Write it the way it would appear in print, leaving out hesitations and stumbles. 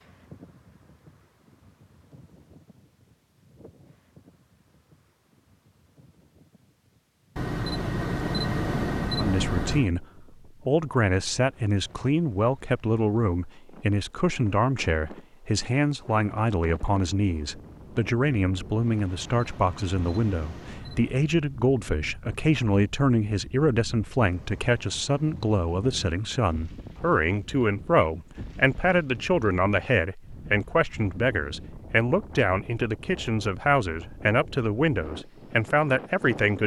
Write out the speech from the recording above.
On this routine, old Grannis sat in his clean, well-kept little room in his cushioned armchair, his hands lying idly upon his knees, the geraniums blooming in the starch boxes in the window, the aged goldfish occasionally turning his iridescent flank to catch a sudden glow of the setting sun, hurrying to and fro, and patted the children on the head, and questioned beggars, and looked down into the kitchens of houses and up to the windows, and found that everything could